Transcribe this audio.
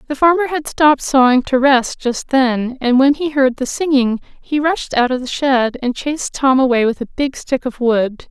The farmer had stopped sawing to rest just then, and when he heard the singing, he rushed out of the shed and chased Tom away with a big stick of wood.